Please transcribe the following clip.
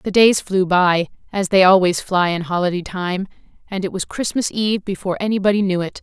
The days flew by, as they always fly in holiday time, and it was Christmas Eve before anybody knew it.